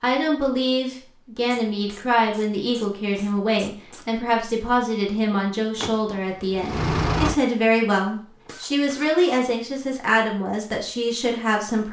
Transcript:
I don't believe Ganymede cried when the eagle carried him away, and perhaps deposited him on Joe's shoulder at the end. He said very well. She was really as anxious as Adam was that she should have some